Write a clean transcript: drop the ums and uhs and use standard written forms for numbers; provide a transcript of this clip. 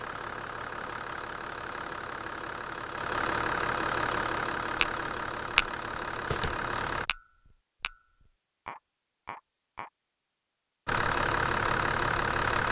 (no speech)